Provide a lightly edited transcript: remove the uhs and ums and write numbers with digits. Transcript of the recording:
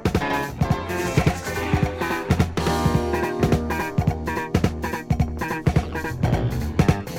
(no speech)